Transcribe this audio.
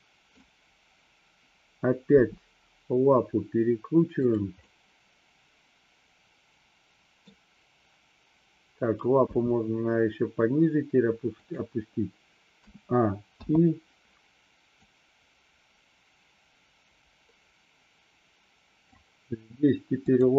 Опять лапу перекручиваем. Так, лапу можно еще пониже теперь опустить. И здесь теперь